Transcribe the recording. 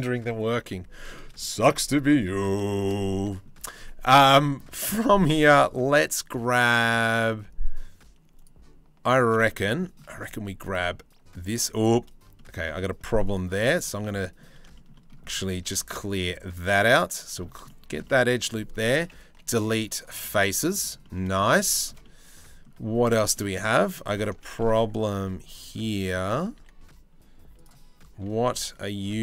rendering them working. Sucks to be you. From here, let's grab... I reckon we grab this. Oh, okay, I got a problem there, so I'm going to actually just clear that out. So get that edge loop there. Delete faces. Nice. What else do we have? I got a problem here. What are you